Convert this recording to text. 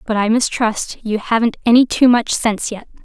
But I mistrust you haven't any too much sense yet.